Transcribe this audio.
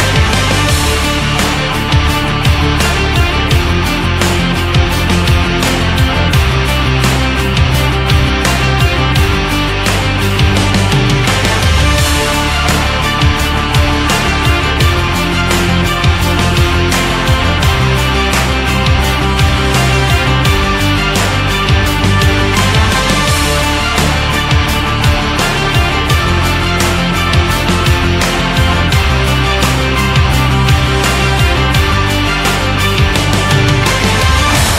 (no speech)